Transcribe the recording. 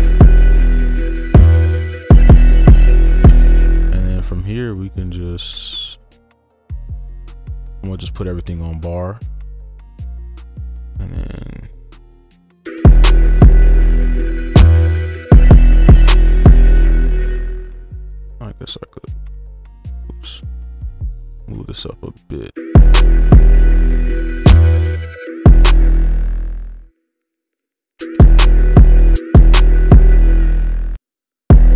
And then from here we can just, I'm gonna just put everything on bar, and then I guess I could, oops, move this up a bit.